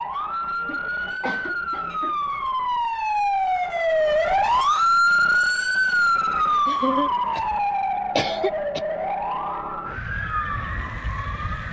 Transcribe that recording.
(no speech)